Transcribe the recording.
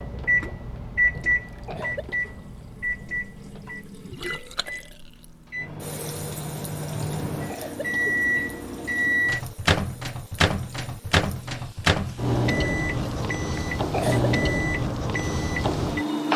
(no speech)